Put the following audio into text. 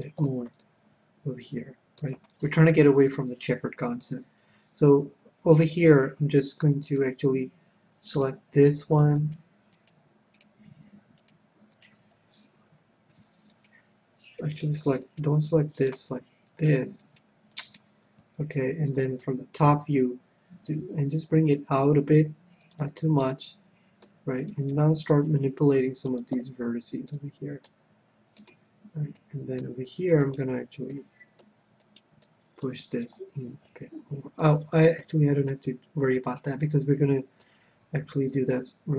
over here, right? We're trying to get away from the checkered concept. So over here, I'm just going to actually select this one, actually don't select this, like this, okay, and then from the top view, and just bring it out a bit, not too much, right, and now start manipulating some of these vertices over here, right, and then over here I'm going to actually push this in a bit more. Oh, I don't have to worry about that because we're going to actually do that